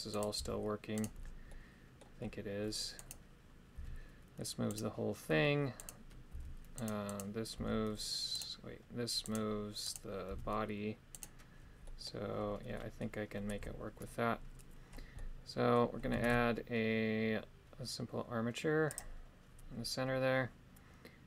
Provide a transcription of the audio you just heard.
This is all still working. I think it is. This moves the whole thing. This moves the body. So yeah, I think I can make it work with that. So we're going to add a simple armature in the center there.